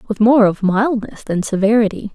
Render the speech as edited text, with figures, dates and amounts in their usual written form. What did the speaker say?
with more of mildness than severity.